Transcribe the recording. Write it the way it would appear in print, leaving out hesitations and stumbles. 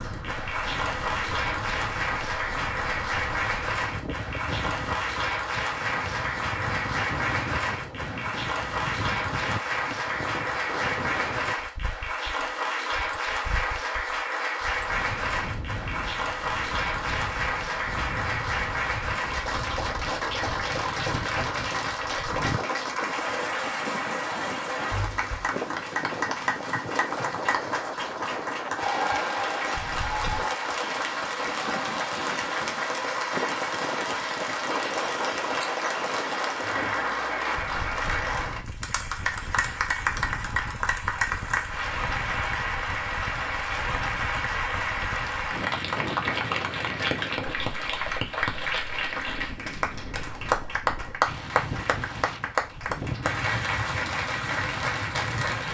(no speech)